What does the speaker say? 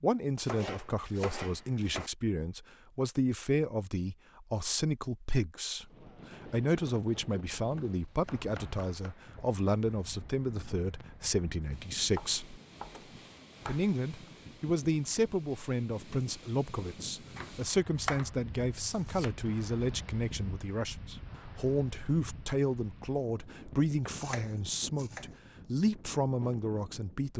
One incident of Cagliostro's English experience was the affair of the arsenical pigs, a notice of which may be found in the Public Advertiser of London of September the 3rd, 1786. In England, he was the inseparable friend of Prince Lobkowitz, a circumstance that gave some colour to his alleged connection with the Russians. Horned, hoofed, tailed and clawed, breathing fire and smoked, leaped from among the rocks and beat